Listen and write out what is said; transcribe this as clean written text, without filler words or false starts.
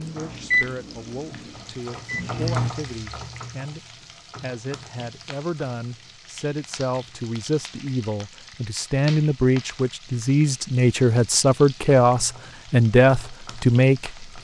English spirit awoke to its full activity, and, as it had ever done, set itself to resist evil and to stand in the breach which diseased nature had suffered chaos and death to make